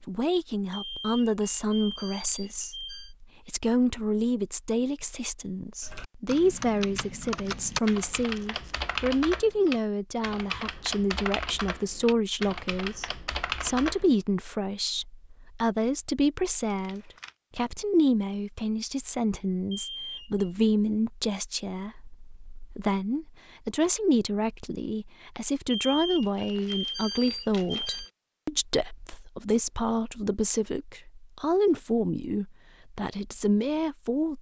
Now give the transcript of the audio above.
waking up under the sun caresses. It's going to relieve its daily existence. These various exhibits from the sea were immediately lowered down the hatch in the direction of the storage lockers, some to be eaten fresh, others to be preserved. Captain Nemo finished his sentence with a vehement gesture. Then, addressing me directly, as if to drive away an ugly thought, "Huge depth of this part of the Pacific, I'll inform you that it's a mere 4